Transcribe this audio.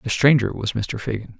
The stranger was Mr. Fagin.